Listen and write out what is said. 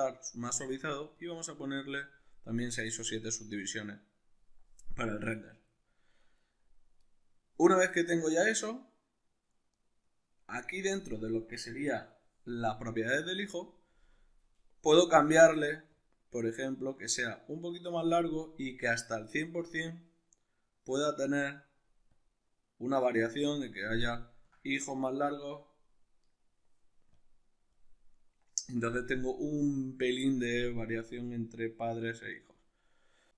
más suavizado y vamos a ponerle también 6 o 7 subdivisiones para el render. Una vez que tengo ya eso, aquí dentro de lo que sería las propiedades del hijo, puedo cambiarle, por ejemplo, que sea un poquito más largo y que hasta el 100% pueda tener una variación de que haya hijos más largos. Entonces tengo un pelín de variación entre padres e hijos.